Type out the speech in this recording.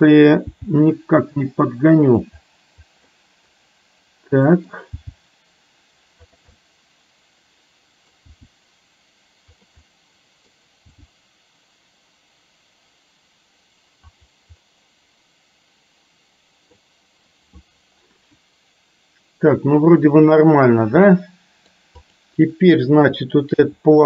что я никак не подгоню. Так. Так, ну вроде бы нормально, да? Теперь, значит, вот этот план